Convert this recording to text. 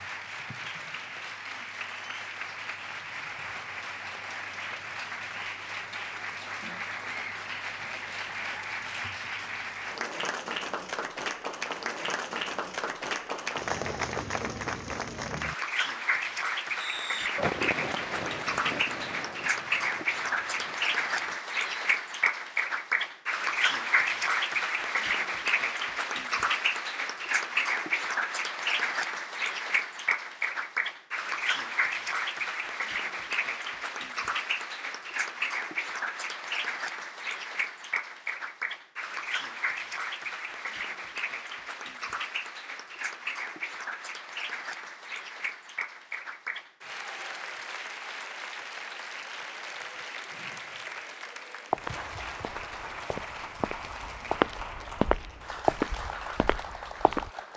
(no speech)